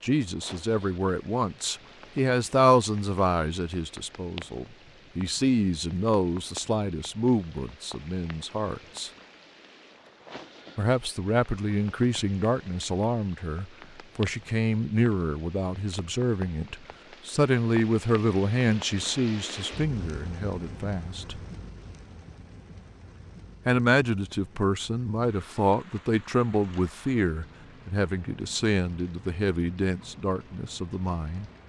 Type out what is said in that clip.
Jesus is everywhere at once. He has thousands of eyes at his disposal. He sees and knows the slightest movements of men's hearts. Perhaps the rapidly increasing darkness alarmed her, for she came nearer without his observing it. Suddenly, with her little hand, she seized his finger and held it fast. An imaginative person might have thought that they trembled with fear at having to descend into the heavy, dense darkness of the mine.